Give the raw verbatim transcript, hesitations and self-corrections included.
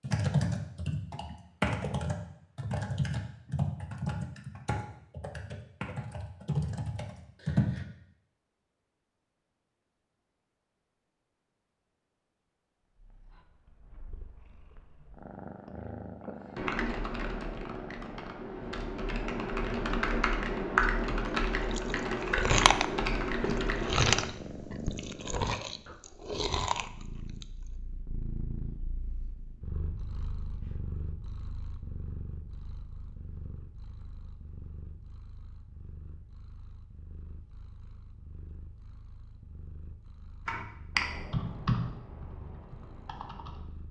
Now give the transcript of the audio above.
(no speech)